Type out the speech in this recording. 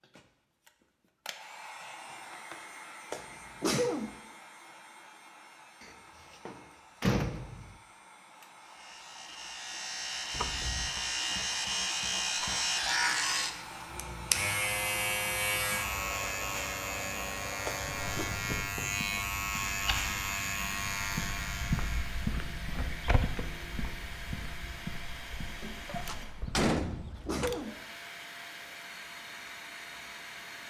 (no speech)